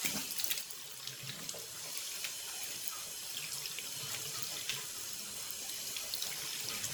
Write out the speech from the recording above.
(no speech)